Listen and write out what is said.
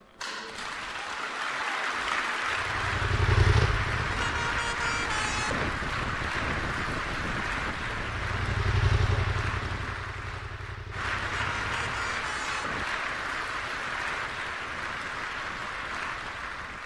(no speech)